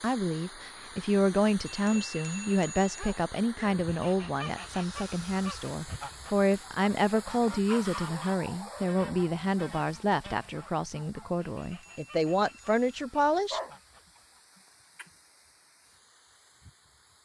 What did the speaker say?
I believe, if you are going to town soon, you had best pick up any kind of an old one at some second-hand store, for if I'm ever called to use it in a hurry, there won't be the handlebars left after crossing the corduroy. If they want furniture polished,